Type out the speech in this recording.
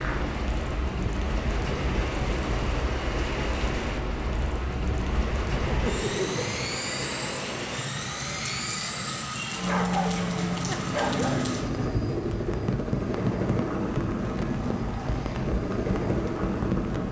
(no speech)